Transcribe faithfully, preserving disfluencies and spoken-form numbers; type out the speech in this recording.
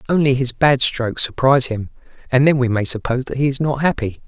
Only his bad strokes surprise him, and then we may suppose that he is not happy.